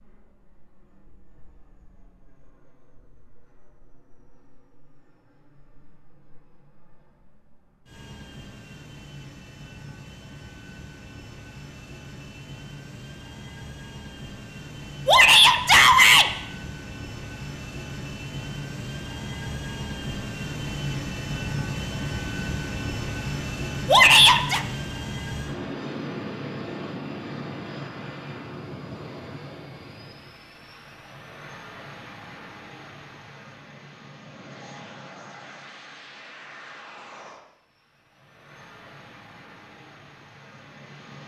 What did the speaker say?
(no speech)